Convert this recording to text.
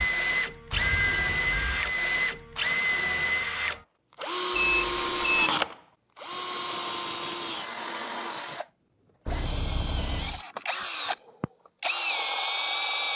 (no speech)